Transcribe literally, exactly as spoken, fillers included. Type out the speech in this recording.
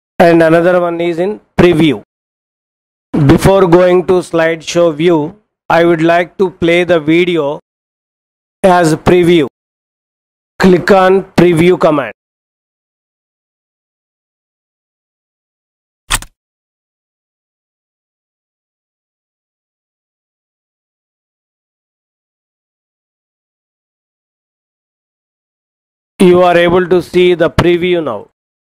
and another one is in preview. Before going to slideshow view, I would like to play the video as preview. Click on preview command. You are able to see the preview now.